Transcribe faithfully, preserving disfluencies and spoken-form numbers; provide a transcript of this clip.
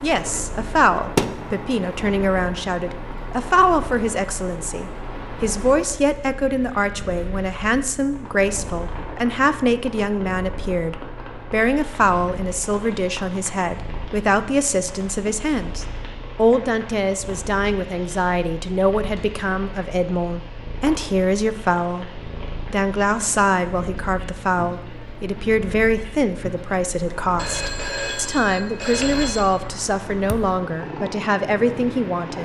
Yes, a fowl, Peppino, turning around, shouted. A fowl for His Excellency. His voice yet echoed in the archway when a handsome, graceful, and half-naked young man appeared, bearing a fowl in a silver dish on his head, without the assistance of his hands. Old Dantes was dying with anxiety to know what had become of Edmond. And here is your fowl. Danglars sighed while he carved the fowl. It appeared very thin for the price it had cost. This time, the prisoner resolved to suffer no longer, but to have everything he wanted.